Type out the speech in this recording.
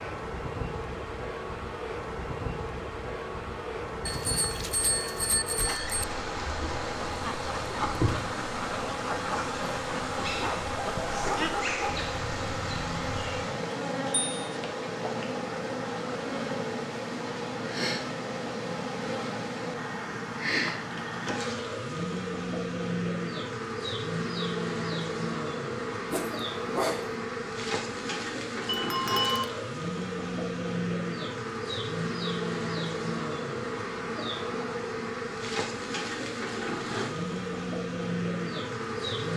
(no speech)